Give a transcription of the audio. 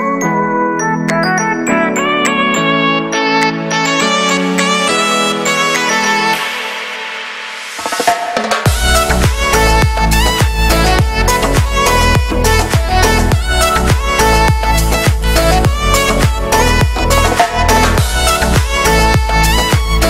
(no speech)